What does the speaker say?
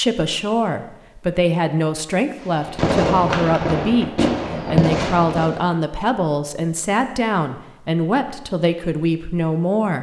ship ashore, but they had no strength left to haul her up the beach, and they crawled out on the pebbles and sat down and wept till they could weep no more.